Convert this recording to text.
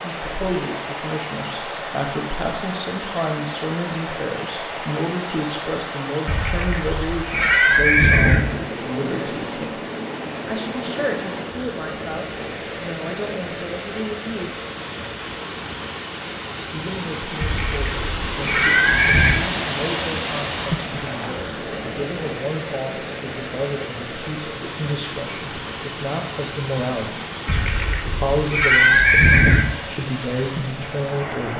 These proposals for commissioners, after passing some time in sermons and prayers, in order to express the more determined resolution to bring song and order to the king. I should be sure to have prove myself. No, I don't want to know what to do with you. Even in the king's quarters, when he was teaching, no ill-timed question could be heard. The giving of one alms was regarded as a piece of indiscretion, if not of immorality. The follies of the last days should be buried in eternal oblivion.